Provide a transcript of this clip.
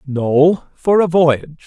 No, for a voyage.